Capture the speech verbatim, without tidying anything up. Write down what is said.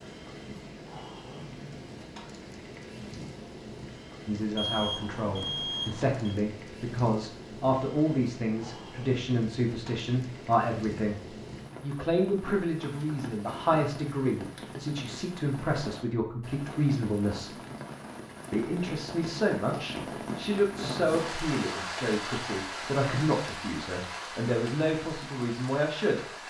This is a tower of control. And secondly, because after all these things, tradition and superstition are everything. You claim your privilege of reason in the highest degree, since you seek to impress us with your complete reasonableness. It interests me so much. She looked so appealing, so pretty, that I could not refuse her, and there was no possible reason why I should.